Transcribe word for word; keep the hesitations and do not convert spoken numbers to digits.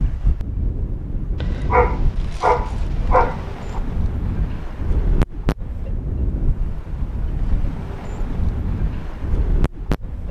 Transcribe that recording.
(no speech)